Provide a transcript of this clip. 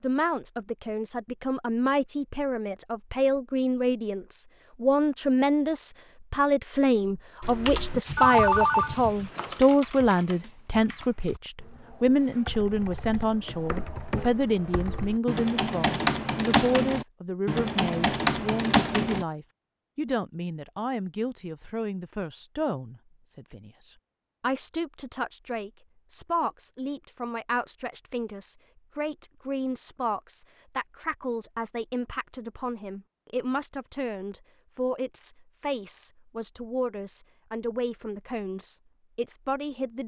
The mount of the cones had become a mighty pyramid of pale green radiance, one tremendous, pallid flame, of which the spire was the tongue. Stores were landed, tents were pitched, women and children were sent on shore, feathered Indians mingled in the throng, and the borders of the River of May swarmed with busy life. "You don't mean that I am guilty of throwing the first stone?" said Phineas. I stooped to touch Drake. Sparks leaped from my outstretched fingers, great green sparks that crackled as they impacted upon him. It must have turned, for its face was toward us and away from the cones. Its body hid the